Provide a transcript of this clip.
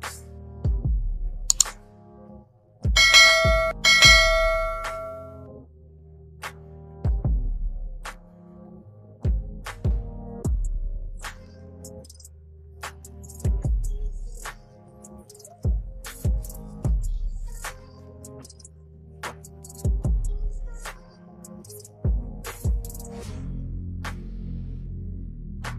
(no speech)